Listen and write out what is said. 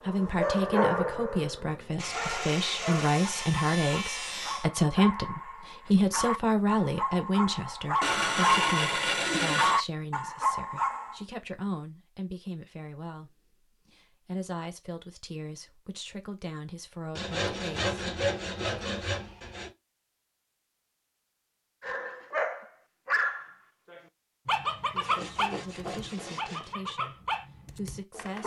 having partaken of a copious breakfast of fish and rice and hard eggs at Southampton, he had so far rallied at Winchester as to think vast sherry necessary. She kept her own, and became it very well. And his eyes filled with tears, which trickled down his furrowed face. His was a deficiency of temptation, whose success